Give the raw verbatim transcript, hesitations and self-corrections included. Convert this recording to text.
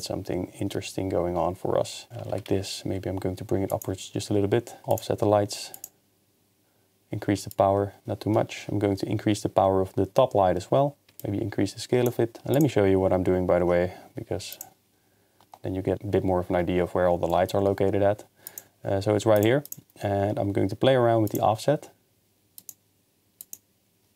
something interesting going on for us, uh, like this. Maybe I'm going to bring it upwards just a little bit, offset the lights, increase the power, not too much. I'm going to increase the power of the top light as well, maybe increase the scale of it. And let me show you what I'm doing, by the way, because then you get a bit more of an idea of where all the lights are located at. Uh, so it's right here, and I'm going to play around with the offset.